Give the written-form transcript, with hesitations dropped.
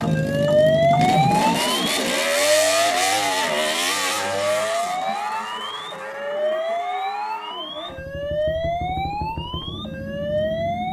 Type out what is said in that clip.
(no speech)